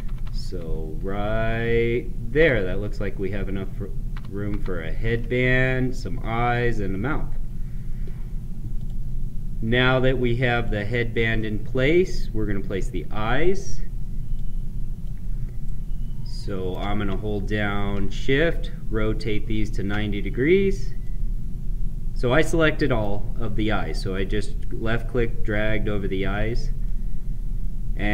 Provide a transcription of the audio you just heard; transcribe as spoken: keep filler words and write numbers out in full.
So right there, that looks like we have enough room for a headband, some eyes, and a mouth. Now that we have the headband in place, we're going to place the eyes. So I'm going to hold down Shift, rotate these to ninety degrees. So I selected all of the eyes, so I just left click, dragged over the eyes.